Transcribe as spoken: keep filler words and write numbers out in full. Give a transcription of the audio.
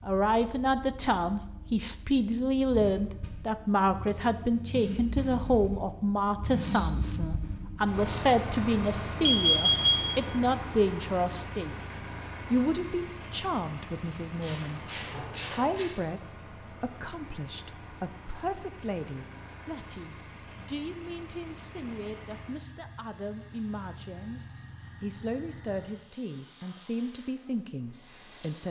Arriving at the town, he speedily learned that Margaret had been taken to the home of Martha Sampson, and was said to be in a serious, if not dangerous, state. You would have been charmed with Missus Norman. Highly bred, accomplished, a perfect lady. Letty, do you mean to insinuate that Mister Adam imagines... He slowly stirred his tea and seemed to be thinking, instead